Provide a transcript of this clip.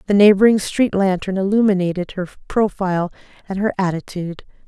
The neighboring street lantern illuminated her profile and her attitude.